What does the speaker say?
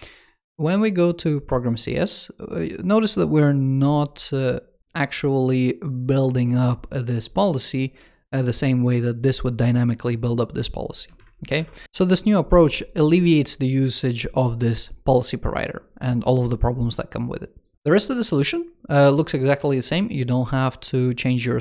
When we go to Program CS, notice that we're not actually building up this policy the same way that this would dynamically build up this policy. Okay, so this new approach alleviates the usage of this policy provider and all of the problems that come with it. The rest of the solution looks exactly the same. You don't have to change your